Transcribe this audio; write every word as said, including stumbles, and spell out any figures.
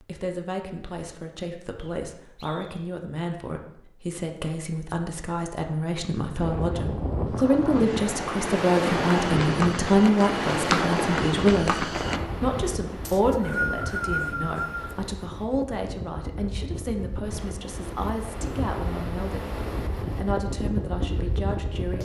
If there's a vacant place for a chief of the police, I reckon you're the man for it, he said, gazing with undisguised admiration at my fellow lodger. Clorinda lived just across the road from Aunt Emmy in a tiny white house behind some huge willows. Not just an ordinary letter, dear me, no. I took a whole day to write it, and you should have seen the postmistress's eyes stick out when I mailed it. And I determined that I should be judge, jury